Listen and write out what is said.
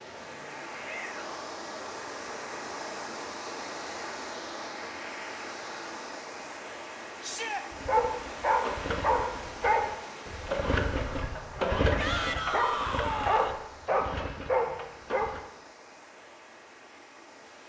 (no speech)